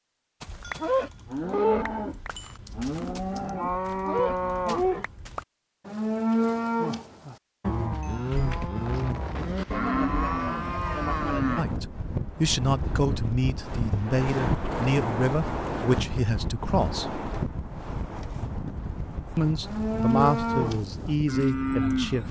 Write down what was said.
Right. You should not go to meet the invader near the river, which he has to cross. The master was easy and cheerful.